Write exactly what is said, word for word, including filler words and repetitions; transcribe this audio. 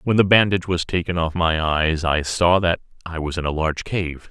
When the bandage was taken off my eyes, I saw that I was in a large cave.